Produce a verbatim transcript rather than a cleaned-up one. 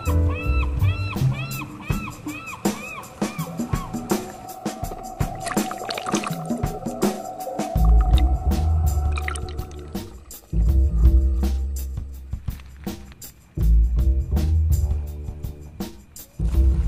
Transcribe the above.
(no speech)